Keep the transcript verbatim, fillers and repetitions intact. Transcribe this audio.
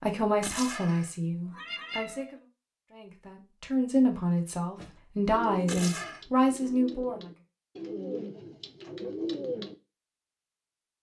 I kill myself when I see you. I'm sick of strength that turns in upon itself and dies and rises newborn like a